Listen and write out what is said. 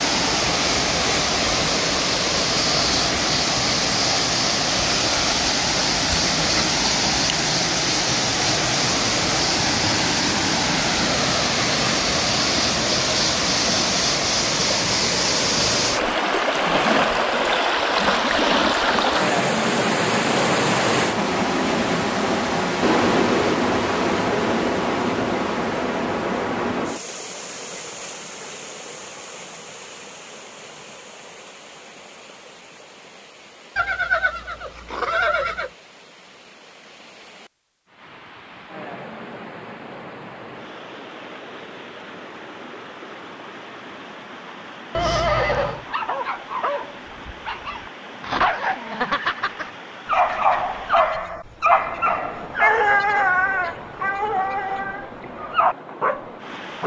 (no speech)